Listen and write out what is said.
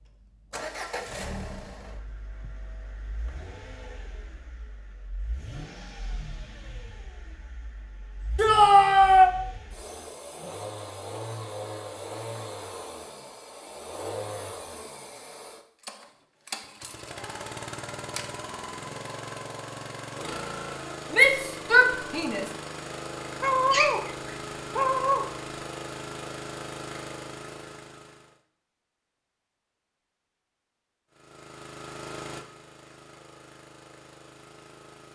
(no speech)